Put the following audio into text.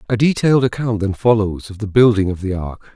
A detailed account then follows of the building of the ark,